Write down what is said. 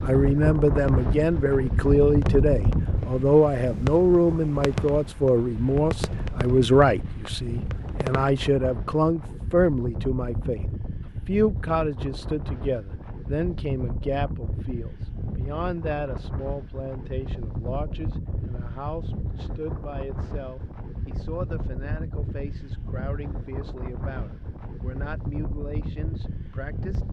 I remember them again very clearly today. Although I have no room in my thoughts for remorse, I was right, you see, and I should have clung firmly to my faith. A few cottages stood together. Then came a gap of fields. Beyond that, a small plantation of larches and a house which stood by itself. He saw the fanatical faces crowding fiercely about him. Were not mutilations practiced?